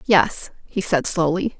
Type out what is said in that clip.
Yes, he said slowly.